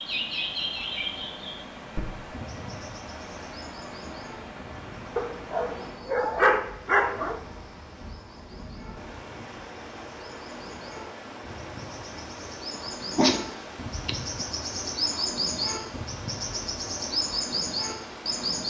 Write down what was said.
(no speech)